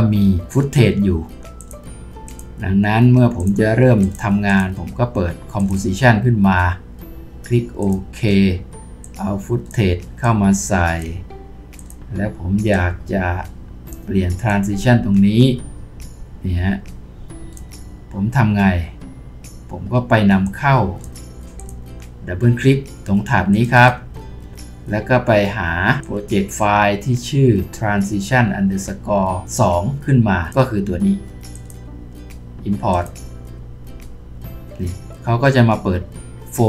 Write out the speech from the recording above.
มีฟุตเทจอยู่ดังนั้นเมื่อผมจะเริ่มทำงานผมก็เปิด Composition ขึ้นมาคลิกโอเคเอาฟุตเทจเข้ามาใส่แล้วผมอยากจะเปลี่ยน Transition ตรงนี้นี่ฮะผมทำไงผมก็ไปนำเข้าดับเบิลคลิกตรงถาดนี้ครับแล้วก็ไปหาโปรเจกต์ไฟล์ที่ชื่อ transition underscore 2 ขึ้นมาก็คือตัวนี้ import นี่เขาก็จะมาเปิดโฟ